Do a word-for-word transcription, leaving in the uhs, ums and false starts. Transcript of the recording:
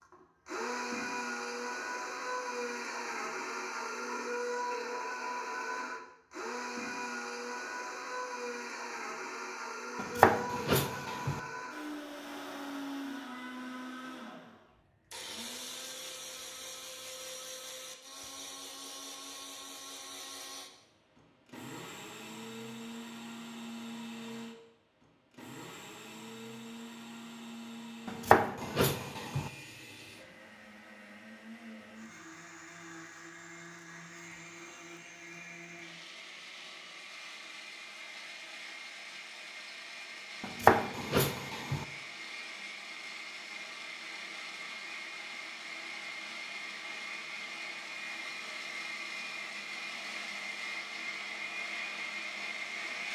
(no speech)